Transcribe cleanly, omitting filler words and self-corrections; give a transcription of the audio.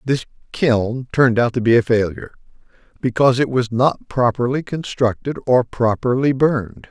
This kiln turned out to be a failure because it was not properly constructed or properly burned.